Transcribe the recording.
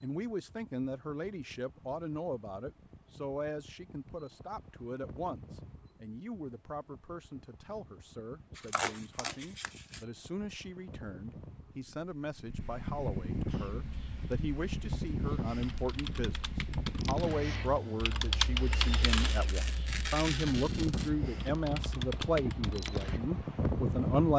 and we was thinking that her ladyship ought to know about it, so as she can put a stop to it at once. And you were the proper person to tell her, sir," said James Hutchings. But as soon as she returned, he sent a message by Holloway to her that he wished to see her on important business. Holloway brought word that she would see him at once. Found him looking through the MS of the play he was writing with an unlikely